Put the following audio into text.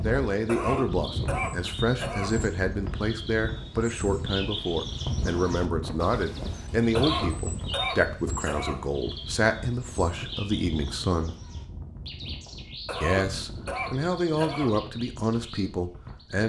There lay the elder blossom, as fresh as if it had been placed there but a short time before, and Remembrance nodded, and the old people, decked with crowns of gold, sat in the flush of the evening sun. Yes, and how they all grew up to be honest people,